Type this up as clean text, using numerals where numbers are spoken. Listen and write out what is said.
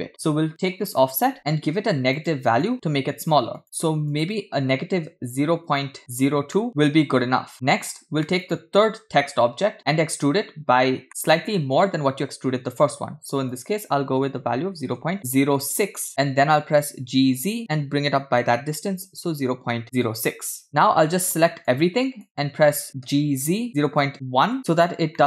bit. So we'll take this offset and give it a negative value to make it smaller. So maybe a negative 0.02 will be good enough. Next, we'll take the third text object and extrude it by slightly more than what you extruded the first one. So in this case, I'll go with the value of 0.06 and then I'll press GZ and bring it up by that distance. So 0.06. Now I'll just select everything and press GZ 0.1 so that it does